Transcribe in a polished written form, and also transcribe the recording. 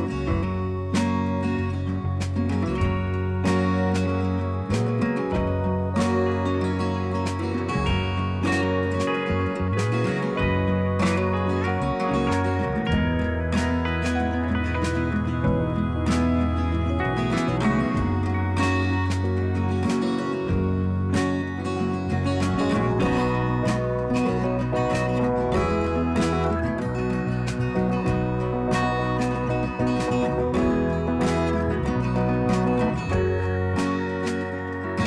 (no speech)